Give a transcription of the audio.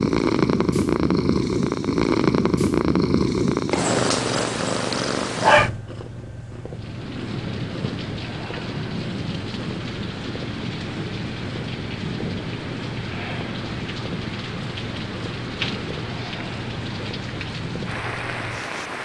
(no speech)